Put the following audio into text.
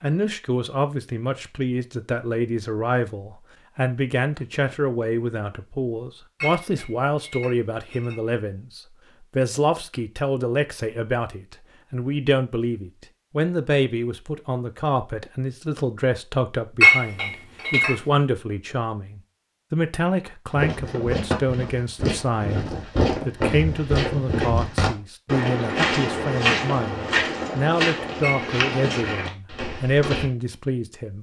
Anushka was obviously much pleased at that lady's arrival, and began to chatter away without a pause. What's this wild story about him and the Levins? Veslovsky told Alexei about it, and we don't believe it. When the baby was put on the carpet and its little dress tucked up behind, it was wonderfully charming. The metallic clank of a whetstone against the side that came to them from the cart ceased, being in the happiest frame of mind, now looked darkly at everyone, and everything displeased him.